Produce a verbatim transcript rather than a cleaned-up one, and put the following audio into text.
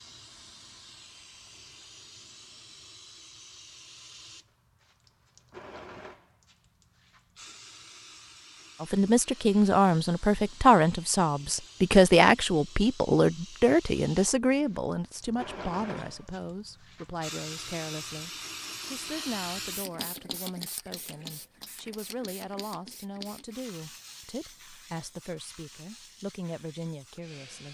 into Mister King's arms in a perfect torrent of sobs, because the actual people are dirty and disagreeable, and it's too much bother, I suppose, replied Rose carelessly. She stood now at the door after the woman had spoken, and she was really at a loss to know what to do. Tit? Asked the first speaker, looking at Virginia curiously.